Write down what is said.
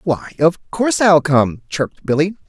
"Why, of course I'll come," chirped Billy.